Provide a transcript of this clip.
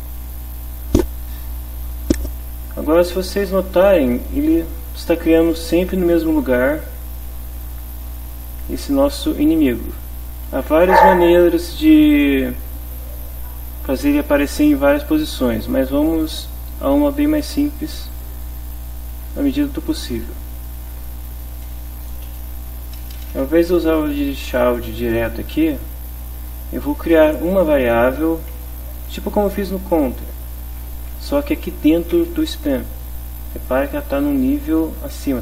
Agora, se vocês notarem, ele está criando sempre no mesmo lugar esse nosso inimigo. Há várias maneiras de fazer ele aparecer em várias posições, mas vamos a uma bem mais simples na medida do possível. Ao invés de usar o child direto aqui, eu vou criar uma variável, tipo como eu fiz no counter, só que aqui dentro do span. Repare que ela está num nível acima,